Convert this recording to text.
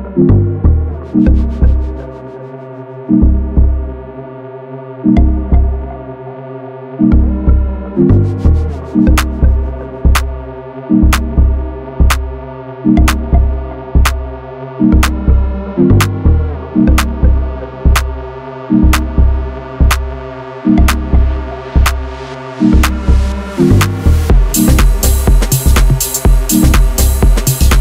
(no speech)